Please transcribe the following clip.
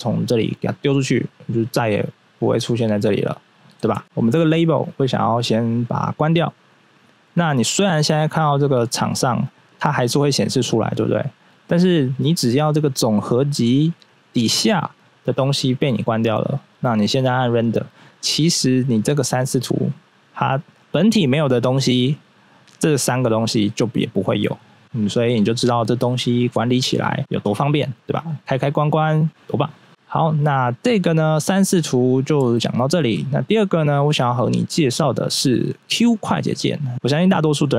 从这里给它丢出去，就再也不会出现在这里了，对吧？我们这个 label 会想要先把它关掉。那你虽然现在看到这个场上它还是会显示出来，对不对？但是你只要这个总合集底下的东西被你关掉了，那你现在按 render， 其实你这个3视图它本体没有的东西，这3个东西就也不会有。所以你就知道这东西管理起来有多方便，对吧？开开关关多棒。好，那这个呢3视图就讲到这里。那第二个呢，我想要和你介绍的是 Q 快捷键。我相信大多数的